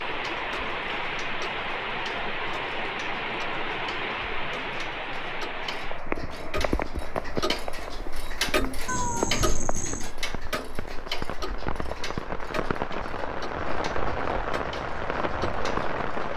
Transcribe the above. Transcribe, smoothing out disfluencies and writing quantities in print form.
(no speech)